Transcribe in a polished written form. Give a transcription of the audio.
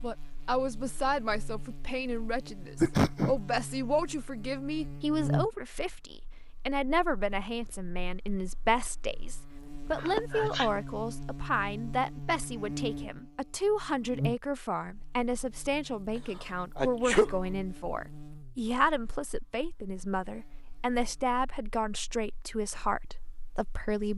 But I was beside myself with pain and wretchedness. Oh, Bessie, won't you forgive me? He was over 50, and had never been a handsome man in his best days. But Linfield oracles opined that Bessie would take him. A 200-acre farm and a substantial bank account were worth going in for. He had implicit faith in his mother, and the stab had gone straight to his heart. The pearly